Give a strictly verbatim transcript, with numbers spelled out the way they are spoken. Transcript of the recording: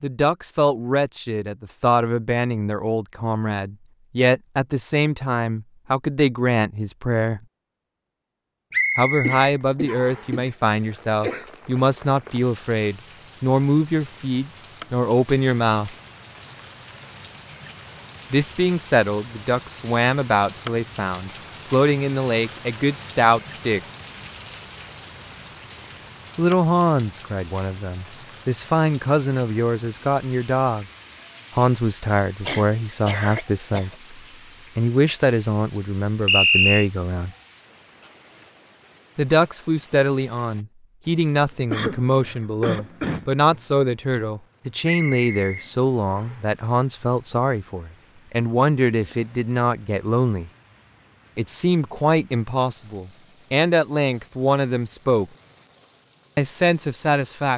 The ducks felt wretched at the thought of abandoning their old comrade, yet at the same time, how could they grant his prayer? However high above the earth you may find yourself, you must not feel afraid, nor move your feet, nor open your mouth. This being settled, the ducks swam about till they found, floating in the lake, a good stout stick. "Little Hans," cried one of them, "this fine cousin of yours has gotten your dog." Hans was tired before he saw half the sights, and he wished that his aunt would remember about the merry-go-round. The ducks flew steadily on, heeding nothing of the commotion below, but not so the turtle. The chain lay there so long that Hans felt sorry for it, and wondered if it did not get lonely. It seemed quite impossible, and at length one of them spoke. A sense of satisfaction